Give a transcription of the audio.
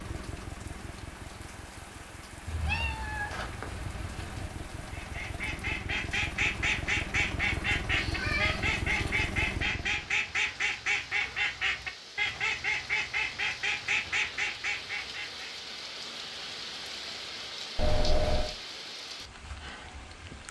(no speech)